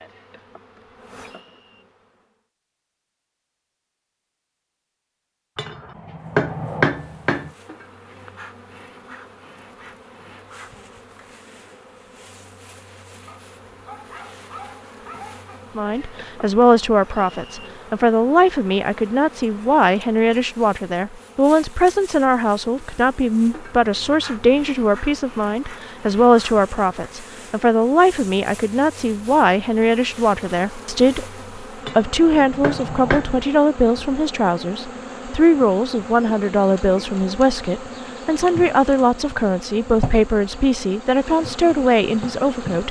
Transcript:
Mind, as well as to our profits, and for the life of me I could not see why Henrietta should want her there. The woman's presence in our household could not be but a source of danger to our peace of mind, as well as to our profits, and for the life of me I could not see why Henrietta should want her there. Consisted of 2 handfuls of crumpled $20 bills from his trousers, 3 rolls of $100 bills from his waistcoat, and sundry other lots of currency, both paper and specie, that I found stowed away in his overcoat